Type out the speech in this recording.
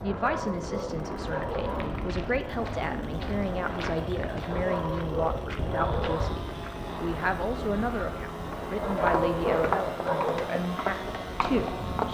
The advice and assistance of Sir Kay was a great help to Adam in carrying out his idea of marrying Lune Watford without publicity. We have also another account, written by Lady Arabella, and Act 2,